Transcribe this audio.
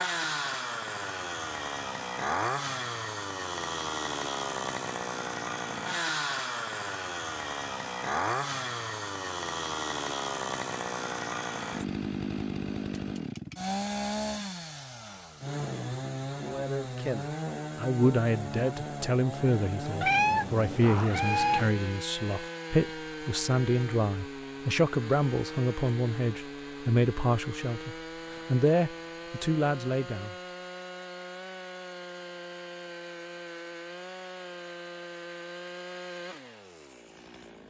I would I had dared to tell him further, he thought, for I fear he has miscarried in his sloth. The pit was sandy and dry. A shock of brambles hung upon one hedge and made a partial shelter, and there the two lads lay down.